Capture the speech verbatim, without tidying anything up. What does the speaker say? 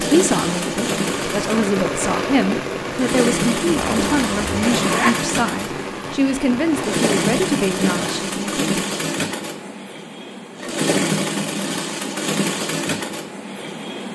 He saw immediately that Elizabeth saw him, that there was complete and total recognition on each side. She was convinced that he was ready to be acknowledged.